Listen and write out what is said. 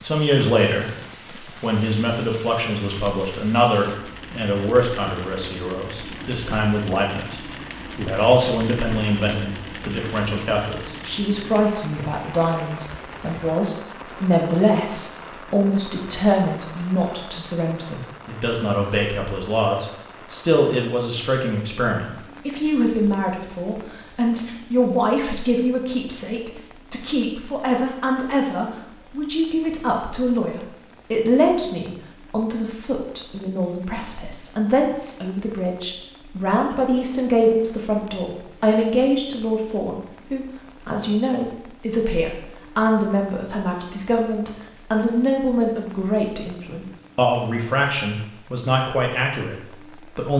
Some years later, when his method of fluxions was published, another and a worse controversy arose, this time with Leibniz, who had also independently invented the differential calculus. She was frightened about the diamonds and was, nevertheless, almost determined not to surrender them. It does not obey Kepler's laws. Still, it was a striking experiment. If you had been married before, and your wife had given you a keepsake to keep forever and ever, would you give it up to a lawyer? It led me onto the foot of the northern precipice, and thence over the bridge, round by the eastern gable to the front door. I am engaged to Lord Fawn, who, as you know, is a peer, and a member of Her Majesty's government, and a nobleman of great influence. Law of refraction was not quite accurate, but only